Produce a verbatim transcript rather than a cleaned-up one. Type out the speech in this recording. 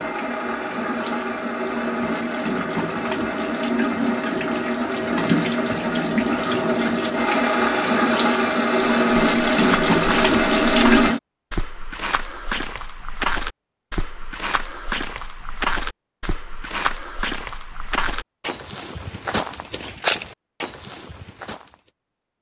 (no speech)